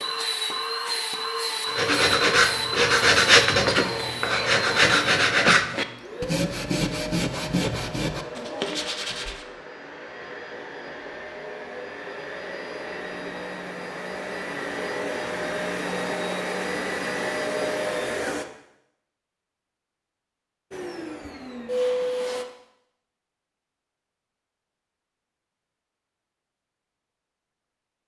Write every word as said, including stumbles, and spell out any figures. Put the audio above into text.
(no speech)